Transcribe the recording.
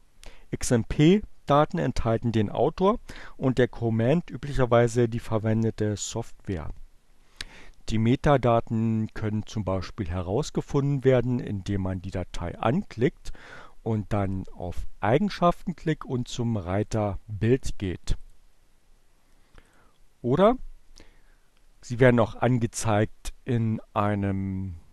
XMP-Daten enthalten den Autor und der Comment üblicherweise die verwendete Software. Die Metadaten können zum Beispiel herausgefunden werden, indem man die Datei anklickt und dann auf Eigenschaften klickt und zum Reiter Bild geht. Oder sie werden auch angezeigt in einem